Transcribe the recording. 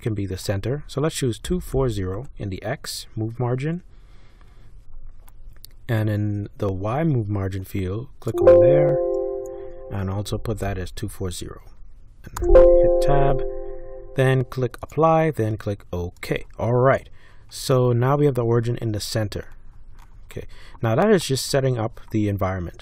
can be the center. So let's choose 240 in the X move margin. And in the Y move margin field, click on there and also put that as 240. And hit tab, then click apply, then click OK. All right. So now we have the origin in the center. Okay. Now that is just setting up the environment.